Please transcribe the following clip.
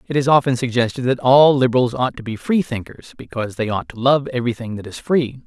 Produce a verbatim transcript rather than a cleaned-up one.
It is often suggested that all liberals ought to be freethinkers because they ought to love everything that is free.